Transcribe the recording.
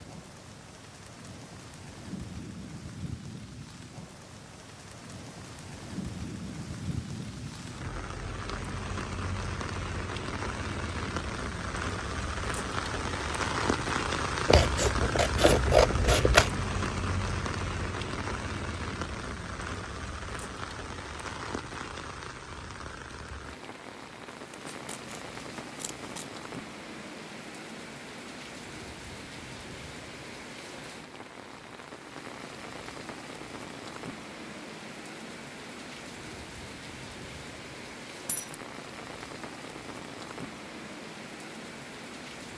(no speech)